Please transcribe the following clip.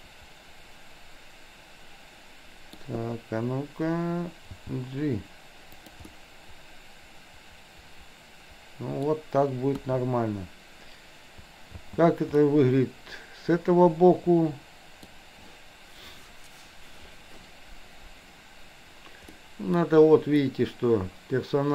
Так, а ну-ка, G. Ну вот так будет нормально. Как это выглядит с этого боку? Надо, вот видите, что персонаж